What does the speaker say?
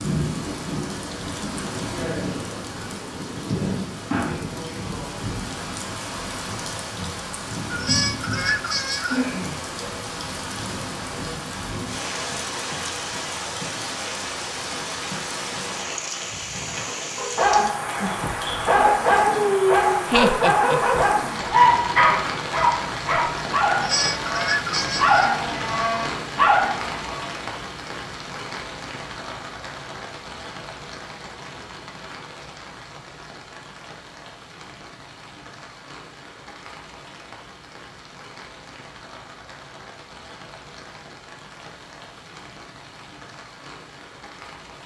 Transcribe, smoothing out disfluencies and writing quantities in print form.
(no speech)